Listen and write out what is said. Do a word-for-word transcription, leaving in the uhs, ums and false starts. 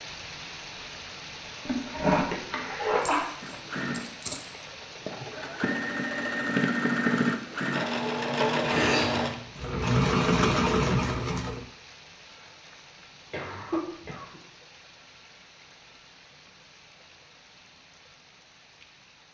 (no speech)